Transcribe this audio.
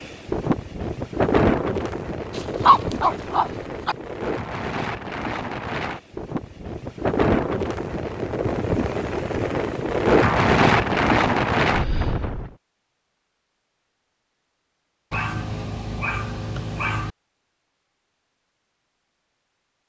(no speech)